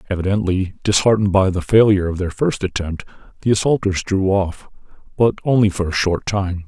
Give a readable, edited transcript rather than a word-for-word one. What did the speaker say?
Evidently disheartened by the failure of their first attempt, the assaulters drew off, but only for a short time.